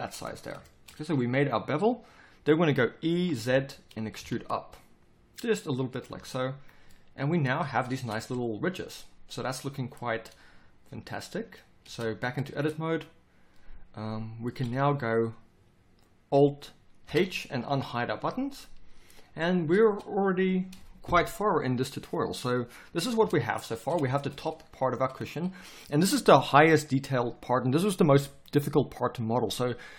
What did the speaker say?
that size there. Okay, so we made our bevel. Then we're going to go EZ and extrude up. Just a little bit like so. And we now have these nice little ridges. So that's looking quite fantastic. So back into edit mode. We can now go Alt-H and unhide our buttons. And we're already quite far in this tutorial. So this is what we have so far. We have the top part of our cushion, and this is the highest detailed part, and this was the most difficult part to model. So